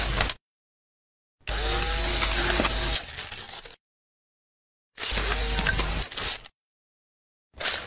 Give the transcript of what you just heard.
(no speech)